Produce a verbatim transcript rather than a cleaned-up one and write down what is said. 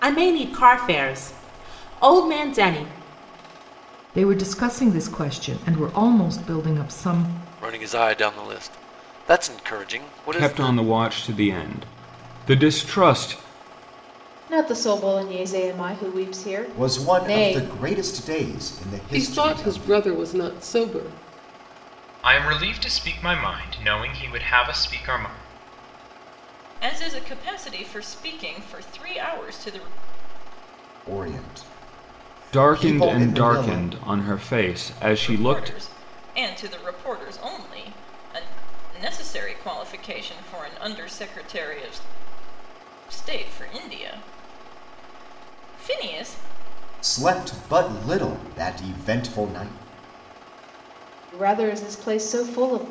I may need car fares. Old Man Denny. They were discussing this question and were almost building up some... Running his eye down the list. That's encouraging. What is... Kept on the watch to the end. The distrust... Not the sole Bolognese am I who weeps here. Was one Nay. of the greatest days in the history. He thought his brother was not sober. I am relieved to speak my mind, knowing he would have us speak our mind. As is a capacity for speaking for three hours to the Orient. Darkened People and darkened on her face as she looked. And to the reporters only, a necessary qualification for an Undersecretary of State for India. Phineas slept but little that eventful night. Rather is this place so full of